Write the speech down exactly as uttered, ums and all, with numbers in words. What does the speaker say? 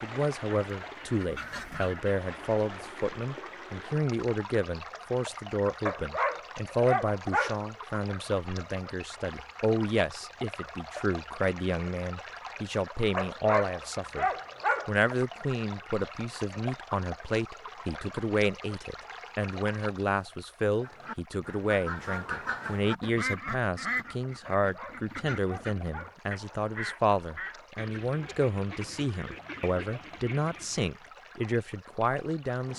It was, however, too late. Albert had followed his footman, and hearing the order given, forced the door open, and followed by Beauchamp, found himself in the banker's study. "Oh yes, if it be true," cried the young man, "he shall pay me all I have suffered." Whenever the queen put a piece of meat on her plate, he took it away and ate it, and when her glass was filled, he took it away and drank it. When eight years had passed, the king's heart grew tender within him, as he thought of his father, and he wanted to go home to see him. However, it did not sink. It drifted quietly down the